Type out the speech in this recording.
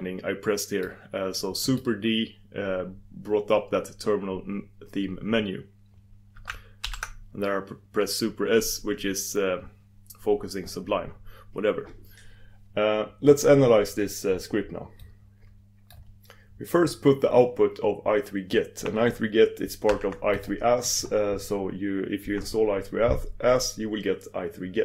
I pressed here, so Super D brought up that terminal theme menu. And there I press Super S, which is focusing Sublime, whatever. Let's analyze this script now. We first put the output of i3get, and i3get is part of i3as, so if you install i3as, you will get i3get.